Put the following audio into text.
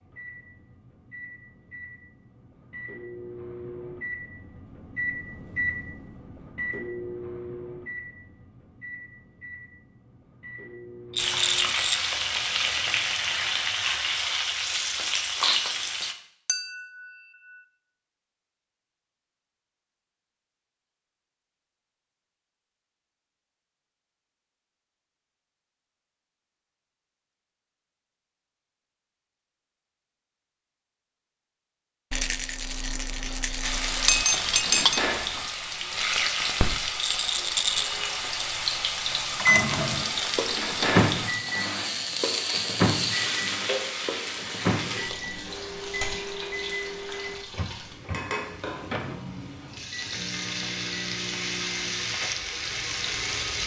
(no speech)